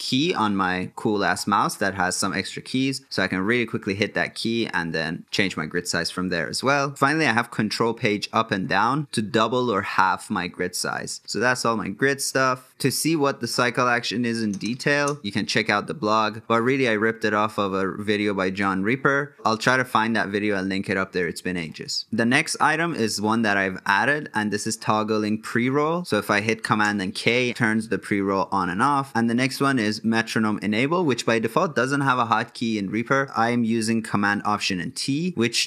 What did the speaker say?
key on my cool ass mouse that has some extra keys, so I can really quickly hit that key and then change my grid size from there as well. Finally, I have control page up and down to double or half my grid size. So that's all my grid stuff. To see what the cycle action is in detail, you can check out the blog, but really I ripped it off of a video by John Reaper. I'll try to find that video and link it up there. It's been ages. The next item is one that I've added, and this is toggling pre-roll. So if I hit Command and K, it turns the pre-roll on and off. And the next one is metronome enable, which by default doesn't have a hotkey in Reaper. I am using Command Option and T, which